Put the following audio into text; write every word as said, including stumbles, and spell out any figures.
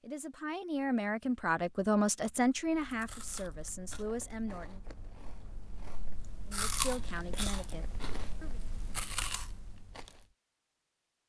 It is a pioneer American product with almost a century and a half of service since Lewis M. Norton in Litchfield County, Connecticut.